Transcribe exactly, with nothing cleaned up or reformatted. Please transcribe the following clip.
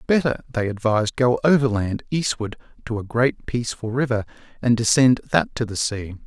Better, they advised, go overland eastward to a great peaceful river and descend that to the sea.